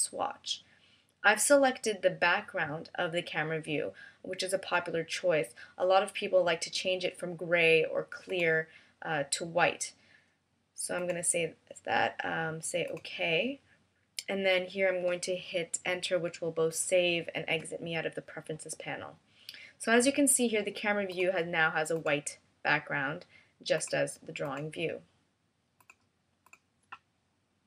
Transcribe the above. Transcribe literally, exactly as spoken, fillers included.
swatch. I've selected the background of the camera view, which is a popular choice. A lot of people like to change it from gray or clear uh, to white. So I'm going to say that, um, say OK. And then here I'm going to hit enter, which will both save and exit me out of the preferences panel. So as you can see here, the camera view has now has a white background, just as the drawing view.